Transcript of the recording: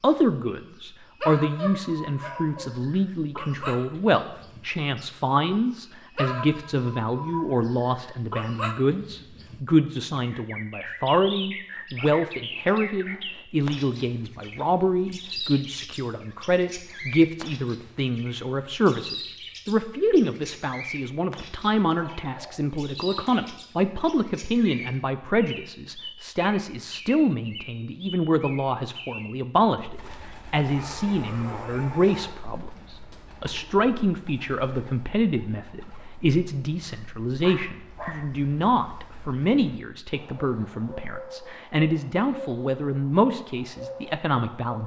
Other goods are the uses and fruits of legally controlled wealth. Chance finds, as gifts of value or lost and abandoned goods, goods assigned to one by authority, wealth inherited, illegal gains by robbery, goods secured on credit, gifts either of things or of services. The refuting of this fallacy is one of the time-honored tasks in political economy. By public opinion and by prejudices, status is still maintained even where the law has formally abolished it, as is seen in modern race problems. A striking feature of the competitive method is its decentralization. Children do not, for many years, take the burden from the parents, and it is doubtful whether in most cases the economic balance